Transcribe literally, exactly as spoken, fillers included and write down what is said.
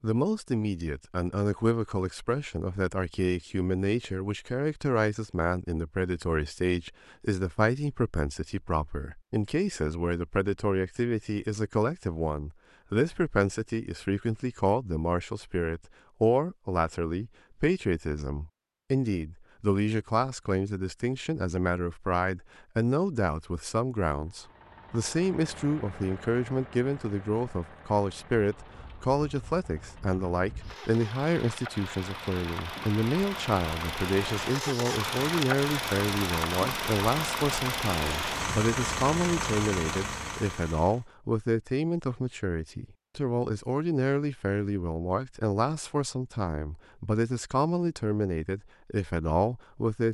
the most immediate and unequivocal expression of that archaic human nature which characterizes man in the predatory stage is the fighting propensity proper. In cases where the predatory activity is a collective one, this propensity is frequently called the martial spirit, or, latterly, patriotism. Indeed, the leisure class claims the distinction as a matter of pride, and no doubt with some grounds. The same is true of the encouragement given to the growth of college spirit, college athletics, and the like in the higher institutions of learning. In the male child, the predaceous interval is ordinarily fairly well marked and lasts for some time, but it is commonly terminated, if at all, with the attainment of maturity. The interval is ordinarily fairly well marked and lasts for some time, but it is commonly terminated, if at all, with the